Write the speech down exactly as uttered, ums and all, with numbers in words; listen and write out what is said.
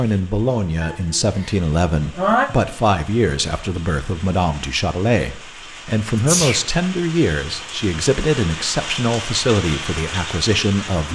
born in Bologna in seventeen eleven, but five years after the birth of Madame du Châtelet, and from her most tender years she exhibited an exceptional facility for the acquisition of